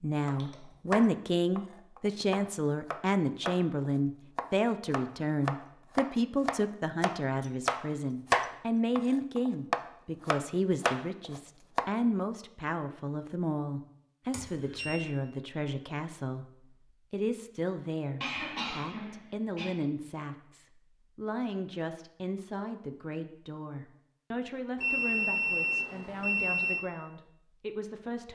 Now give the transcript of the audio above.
Now, when the king, the chancellor, and the chamberlain failed to return, the people took the hunter out of his prison and made him king, because he was the richest and most powerful of them all. As for the treasure of the treasure castle, it is still there, packed in the linen sacks, lying just inside the great door. The notary left the room backwards and bowing down to the ground. It was the first